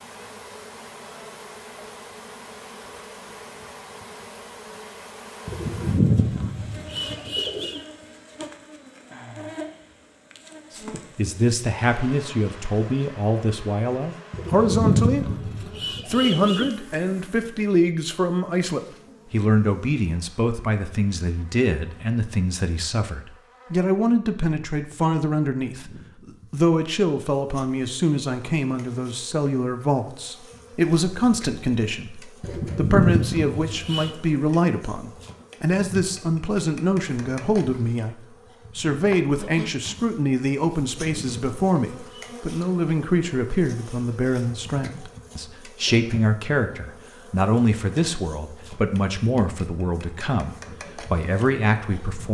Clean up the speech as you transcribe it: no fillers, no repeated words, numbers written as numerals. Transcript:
Is this the happiness you have told me all this while of? Horizontally, 350 leagues from Islip. He learned obedience both by the things that he did and the things that he suffered. Yet I wanted to penetrate farther underneath, though a chill fell upon me as soon as I came under those cellular vaults. It was a constant condition, the permanency of which might be relied upon, and as this unpleasant notion got hold of me, I surveyed with anxious scrutiny the open spaces before me, but no living creature appeared upon the barren strand. Shaping our character, not only for this world, but much more for the world to come, by every act we perform.